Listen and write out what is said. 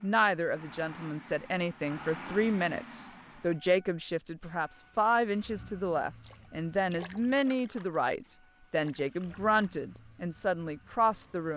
Neither of the gentlemen said anything for 3 minutes, though Jacob shifted perhaps 5 inches to the left, and then as many to the right. Then Jacob grunted and suddenly crossed the room.